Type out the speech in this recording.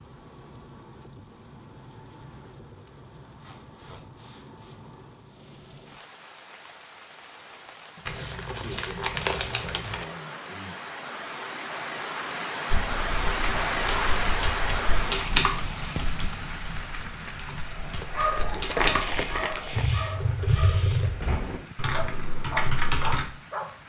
(no speech)